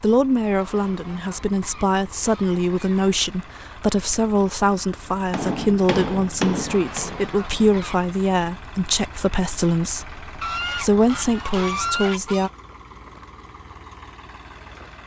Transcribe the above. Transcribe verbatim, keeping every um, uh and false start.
The Lord Mayor of London has been inspired suddenly with the notion that if several thousand fires are kindled at once in the streets, it will purify the air and check the pestilence. So when Saint Paul's tolls the hour